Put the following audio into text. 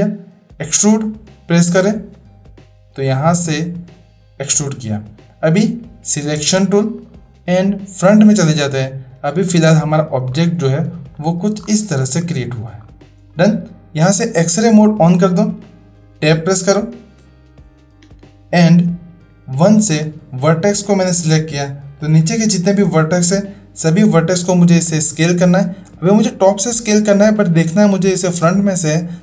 Extrude press करें तो यहाँ से एक्सट्रूड किया। अभी सिलेक्शन टूल एंड फ्रंट में चले जाते हैं। अभी फिलहाल हमारा ऑब्जेक्ट जो है वो कुछ इस तरह से क्रिएट हुआ है। डन। यहाँ से एक्सरे मोड ऑन कर दो, टैब प्रेस करो एंड 1 से वर्टेक्स को मैंने सिलेक्ट किया तो नीचे के जितने भी वर्टेक्स है सभी वर्टेक्स को मुझे इसे स्केल करना है। अभी मुझे टॉप से स्केल करना है, बट देखना है मुझे इसे फ्रंट में से